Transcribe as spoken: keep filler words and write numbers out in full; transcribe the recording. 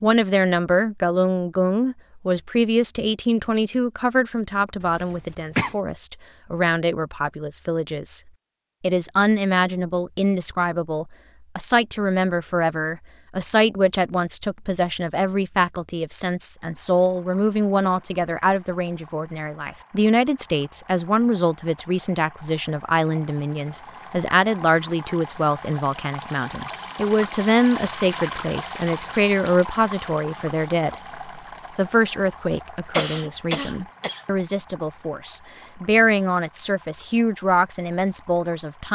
One of their number, Galunggung, was previous to eighteen twenty-two covered from top to bottom with a dense forest. Around it were populous villages. It is unimaginable, indescribable, a sight to remember forever, a sight which at once took possession of every faculty of sense and soul, removing one altogether out of the range of ordinary life. The United States, as one result of its recent acquisition of island dominions, has added largely to its wealth in volcanic mountains. It was to them a sacred place, and its crater a repository for their dead. The first earthquake occurred in this region. Irresistible force, bearing on its surface huge rocks and immense boulders of